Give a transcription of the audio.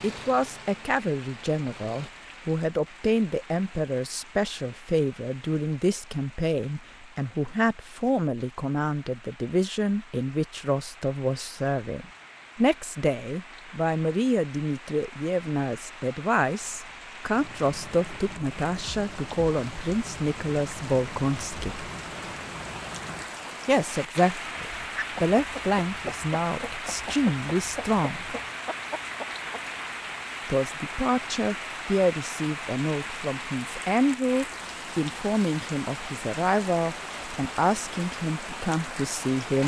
It was a cavalry general who had obtained the emperor's special favor during this campaign and who had formerly commanded the division in which Rostov was serving. Next day, by Maria Dmitrievna's advice, Count Rostov took Natasha to call on Prince Nicholas Bolkonsky. Yes, exactly. The left flank was now extremely strong. At his departure, Pierre received a note from Prince Andrew informing him of his arrival and asking him to come to see him